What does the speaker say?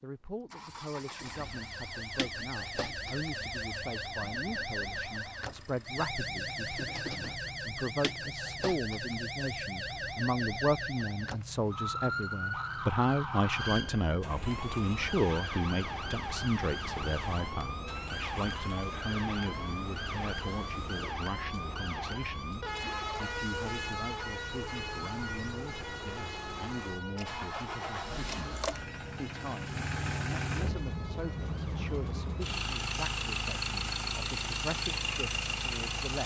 The report that the coalition government had been broken up, only to be replaced by a new coalition, spread rapidly through Czechia and provoked a storm of indignation among the working men and soldiers everywhere. But how, I should like to know, are people to ensure who make ducks and drakes of their £5? I should like to know how many of you would care for what you call rational conversation if you had it without your filthy brandy and water, yes, and your more filthy procrastination. Be time. The mechanism of the Soviets ensured a sufficiently exact reflection of the progressive shift towards the left.